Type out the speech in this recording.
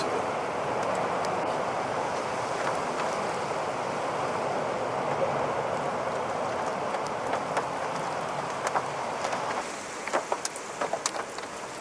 (no speech)